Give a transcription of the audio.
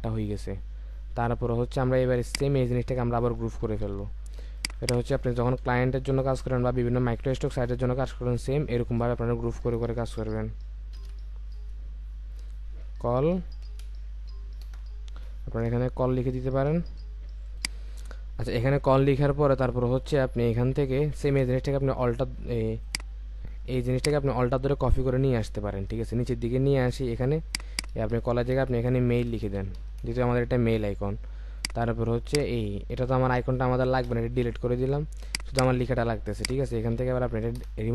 8টা হয়ে গেছে। তারপরে হচ্ছে আমরা এবারে সেম এই জিনিসটাকে আমরা আবার গ্রুপ করে ফেলবো। এটা হচ্ছে আপনি যখন ক্লায়েন্টের জন্য কাজ করেন বা বিভিন্ন মাইক্রো স্টক সাইটের জন্য কাজ করেন, সেম এরকমভাবে আপনারা গ্রুপ করে করে কাজ করবেন। কল, আপনারা এখানে কল লিখে দিতে পারেন। আচ্ছা, এখানে কল লেখার পরে তারপর হচ্ছে আপনি এখান থেকে সেম এই জিনিসটাকে আপনি অল্টার ধরে কপি করে নিয়ে আসতে পারেন। ঠিক আছে, নিচের দিকে নিয়ে আসি, এখানে আপনি কলের জায়গায় আপনি এখানে মেইল লিখে দেন, যেহেতু আমাদের এটা মেইল আইকন। তারপর হচ্ছে এটা তো আমার আইকনটা আমাদের লাগবে না, এটা ডিলিট করে দিলাম, শুধু আমার লেখাটা লাগতেছে। ঠিক আছে, এখান থেকে আবার আপনি এটা